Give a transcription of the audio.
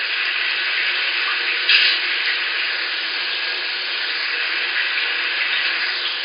(no speech)